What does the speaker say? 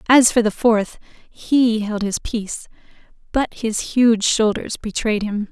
As for the fourth, he held his peace, but his huge shoulders betrayed him.